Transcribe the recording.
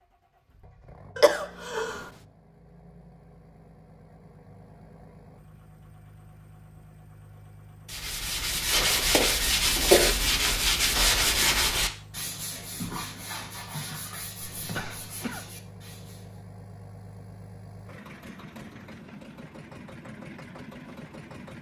(no speech)